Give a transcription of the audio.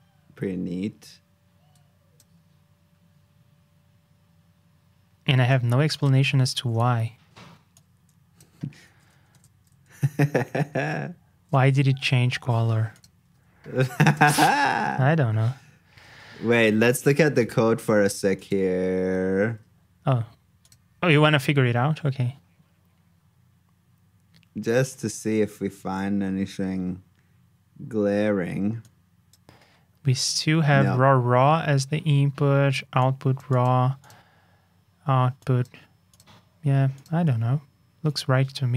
Pretty neat. And I have no explanation as to why. Why did it change color? I don't know. Wait, let's look at the code for a sec here. Oh, you want to figure it out? Okay. Just to see if we find anything glaring. We still have raw as the input, output raw, output. Yeah, I don't know. Looks right to me.